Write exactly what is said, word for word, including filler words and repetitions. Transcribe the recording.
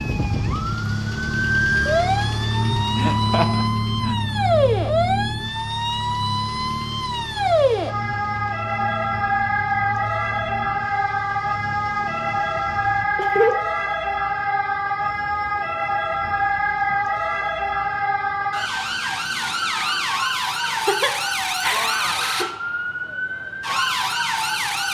(no speech)